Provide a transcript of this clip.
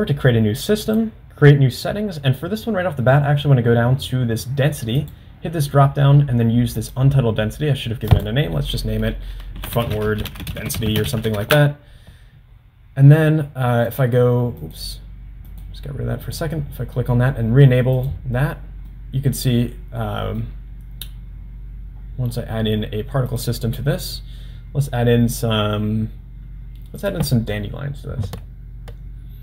to create a new system, create new settings, and for this one right off the bat, I actually want to go down to this density, hit this drop down, and then use this untitled density. I should have given it a name. Let's just name it front word density or something like that. And then if I go, oops, just get rid of that for a second. If I click on that and re-enable that, you can see once I add in a particle system to this, let's add in some dandelions to this.